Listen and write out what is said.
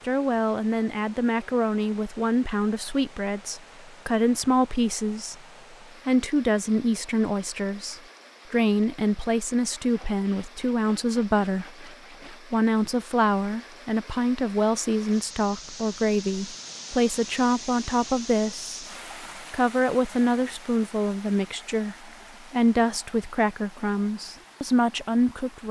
Stir well and then add the macaroni with 1 pound of sweetbreads, cut in small pieces, and 2 dozen Eastern oysters. Drain and place in a stew pan with 2 ounces of butter, 1 ounce of flour, and a pint of well-seasoned stock or gravy. Place a chop on top of this, cover it with another spoonful of the mixture, and dust with cracker crumbs. As much uncooked